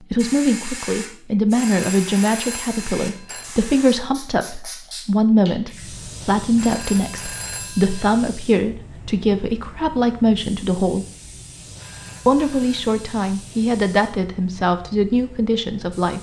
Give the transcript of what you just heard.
It was moving quickly, in the manner of a geometric caterpillar. The fingers humped up one moment, flattened out the next. The thumb appeared to give a crab-like motion to the whole. Wonderfully short time, he had adapted himself to the new conditions of life.